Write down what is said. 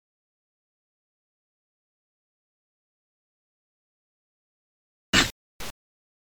(no speech)